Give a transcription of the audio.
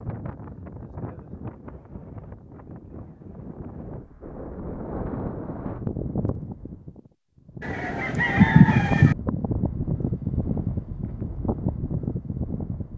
(no speech)